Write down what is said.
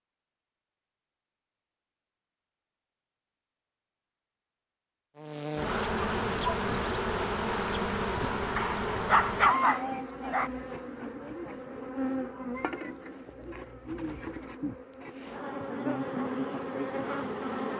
(no speech)